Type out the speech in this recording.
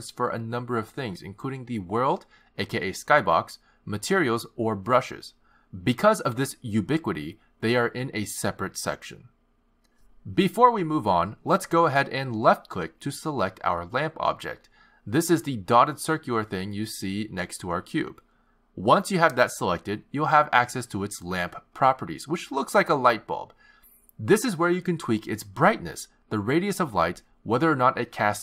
for a number of things, including the world, aka skybox, materials, or brushes. Because of this ubiquity, they are in a separate section. Before we move on, let's go ahead and left-click to select our lamp object. This is the dotted circular thing you see next to our cube. Once you have that selected, you'll have access to its lamp properties, which looks like a light bulb. This is where you can tweak its brightness, the radius of light, whether or not it casts